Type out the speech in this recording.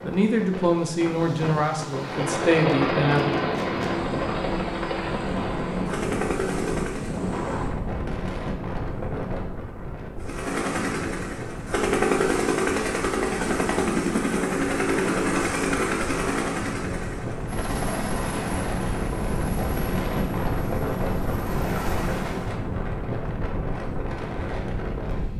But neither diplomacy nor generosity could stay the inevitable.